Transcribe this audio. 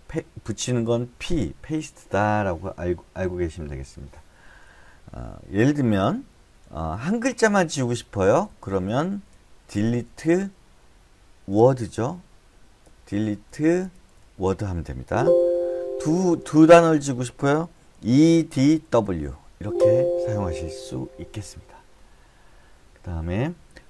붙이는 건 페이스트다 라고 알고 계시면 되겠습니다. 예를 들면 한 글자만 지우고 싶어요. 그러면 delete word죠. delete word 하면 됩니다. 두 단어를 지우고 싶어요. edw 이렇게 사용하실 수 있겠습니다. 그 다음에